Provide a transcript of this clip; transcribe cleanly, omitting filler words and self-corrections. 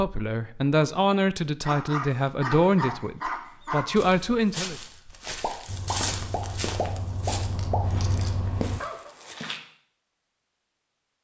popular and does honor to the title they have adorned it with. But you are too intelligent.